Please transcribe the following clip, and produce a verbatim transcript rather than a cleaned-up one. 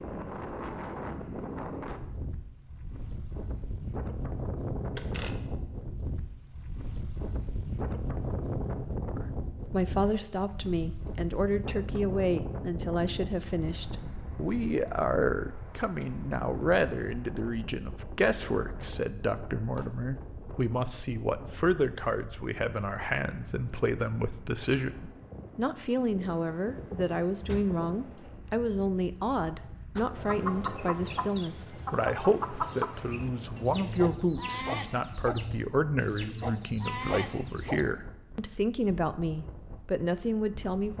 My father stopped me and ordered Turkey away until I should have finished. "We are coming now rather into the region of guesswork," said Doctor Mortimer. "We must see what further cards we have in our hands and play them with decision." Not feeling, however, that I was doing wrong, I was only awed, not frightened, by the stillness. "But I hope that to lose one of your boots is not part of the ordinary routine of life over here." Thinking about me, but nothing would tell me